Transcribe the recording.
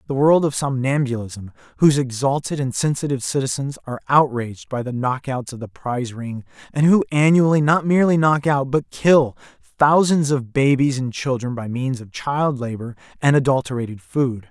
the world of somnambulism, whose exalted and sensitive citizens are outraged by the knockouts of the prize ring, and who annually not merely knock out but kill thousands of babies and children by means of child labor and adulterated food.